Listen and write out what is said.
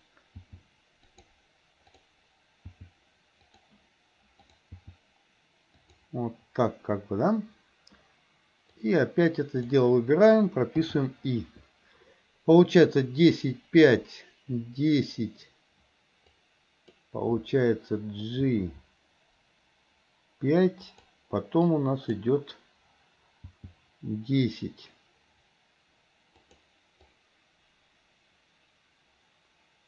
Вот так как бы, да. И опять это дело выбираем, прописываем и. Получается 10, 5, 10. Получается G5. Потом у нас идет 10.